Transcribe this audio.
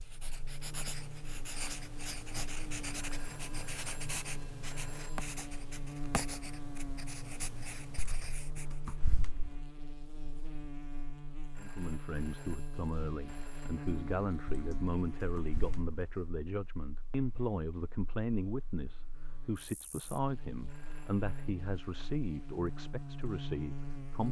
Friends who had come early, and whose gallantry had momentarily gotten the better of their judgment, the employ of the complaining witness who sits beside him, and that he has received or expects to receive